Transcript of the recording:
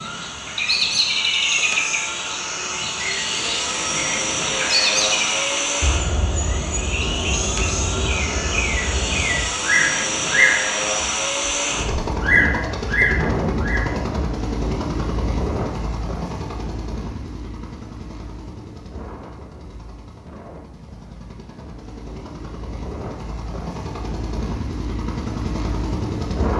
(no speech)